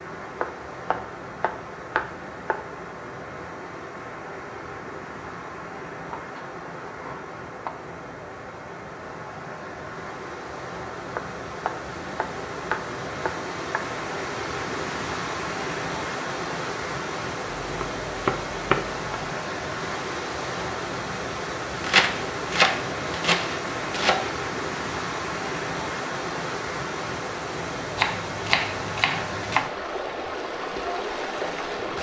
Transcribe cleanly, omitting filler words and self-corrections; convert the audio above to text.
(no speech)